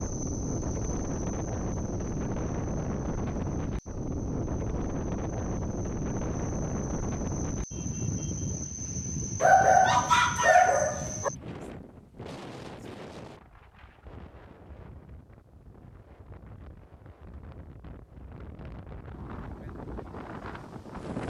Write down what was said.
(no speech)